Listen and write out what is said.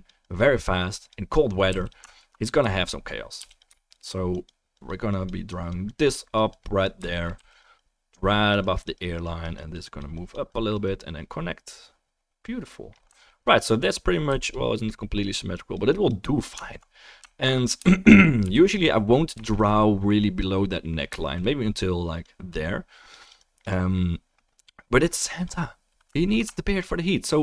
very fast in cold weather, he's gonna have some chaos. So we're gonna be drawing this up right there, right above the airline, and this is gonna move up a little bit and then connect. Beautiful. Right, so that's pretty much, well, it's not completely symmetrical, but it will do fine. And usually I won't draw really below that neckline, maybe until like there. But it's Santa. He needs the beard for the heat. So